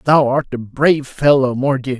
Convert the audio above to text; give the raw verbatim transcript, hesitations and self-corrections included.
Thou art a brave fellow, Mordi.